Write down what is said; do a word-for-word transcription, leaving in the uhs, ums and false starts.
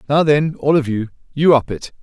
Now then, all of you, you up it.